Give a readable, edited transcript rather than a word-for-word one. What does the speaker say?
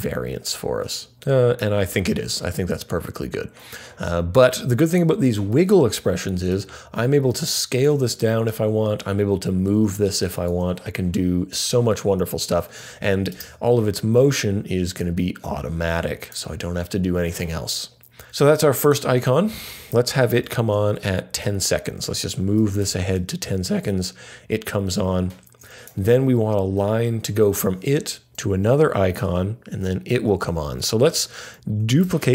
variance for us. And I think it is. I think that's perfectly good. But the good thing about these wiggle expressions is I'm able to scale this down if I want. I'm able to move this if I want. I can do so much wonderful stuff. And all of its motion is going to be automatic, so I don't have to do anything else. So that's our first icon. Let's have it come on at 10 seconds. Let's just move this ahead to 10 seconds. It comes on. Then we want a line to go from it to another icon, and then it will come on. So let's duplicate